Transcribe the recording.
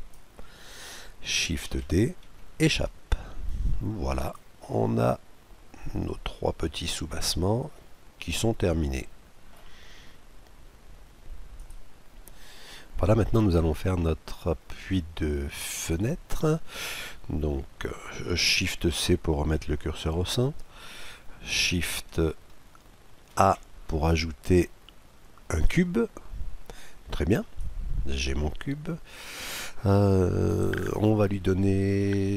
Shift D, échappe. Voilà, on a nos 3 petits soubassements qui sont terminés. Voilà, maintenant nous allons faire notre appui de fenêtre. Donc Shift C pour remettre le curseur au centre. Shift A pour ajouter un cube. Très bien, j'ai mon cube. On va lui donner